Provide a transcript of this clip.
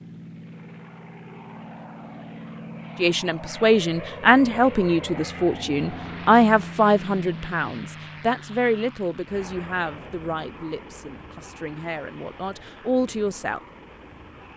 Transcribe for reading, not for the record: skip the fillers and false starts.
And persuasion and helping you to this fortune, I have £500. That's very little because you have the right lips and clustering hair and whatnot all to yourself.